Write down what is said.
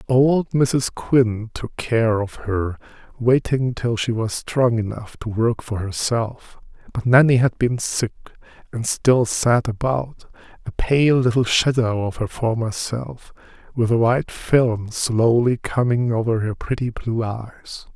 Old Mrs. Quinn took care of her, waiting till she was strong enough to work for herself. But Nanny had been sick, and still sat about, a pale little shadow of her former self, with a white film slowly coming over her pretty blue eyes.